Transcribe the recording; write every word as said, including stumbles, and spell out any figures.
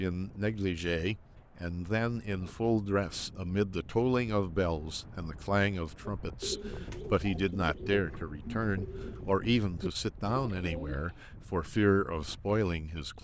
in negligee, and then in full dress, amid the tolling of bells and the clang of trumpets. But he did not dare to return, or even to sit down anywhere, for fear of spoiling his